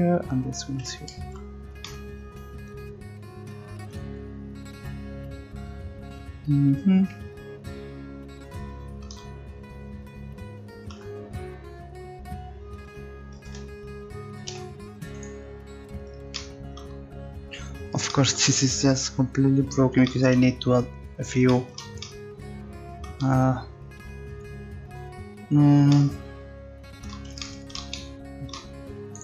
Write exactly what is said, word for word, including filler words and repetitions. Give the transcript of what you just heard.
here, and this one's here. Mm-hmm. Of course, this is just completely broken because I need to add a few uh, mm,